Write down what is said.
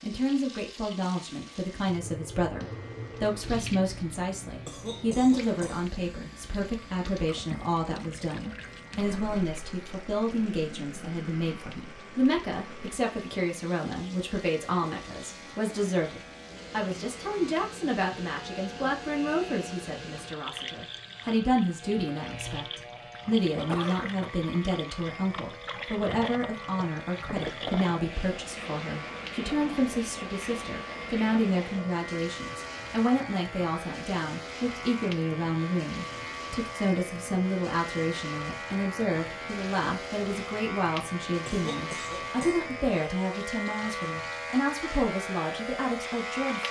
In terms of grateful acknowledgement for the kindness of his brother, though expressed most concisely, he then delivered on paper his perfect approbation of all that was done, and his willingness to fulfill the engagements that had been made for him. The Mecca, except for the curious aroma, which pervades all Meccas, was deserted. "I was just telling Jackson about the match against Blackburn Rovers," he said to Mr. Rossiter. Had he done his duty in that respect, Lydia need not have been indebted to her uncle for whatever of honor or credit could now be purchased for her. She turned from sister to sister, demanding their congratulations, and when at length they all sat down, looked eagerly around the room, took notice of some little alteration in it, and observed, with a laugh, that it was a great while since she had been there. "I could not bear to have you 10 miles from her, and as for Purvis Lodge, the attics are dreadful.